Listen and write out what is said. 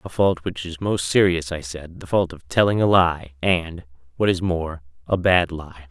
A fault which is most serious, I said, the fault of telling a lie, and, what is more, a bad lie.